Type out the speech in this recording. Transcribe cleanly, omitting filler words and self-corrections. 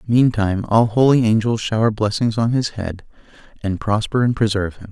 Meantime, all holy angels shower blessings on his head, and prosper and preserve him.